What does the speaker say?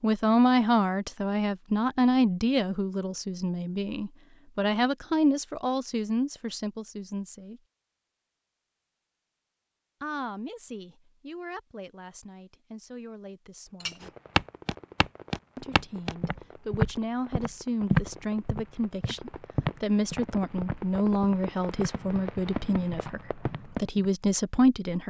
"With all my heart, though I have not an idea who little Susan may be. But I have a kindness for all Susans, for simple Susan's sake." "Ah, Missy, you were up late last night, and so you're late this morning." Entertained, but which now had assumed the strength of a conviction that Mr. Thornton no longer held his former good opinion of her, that he was disappointed in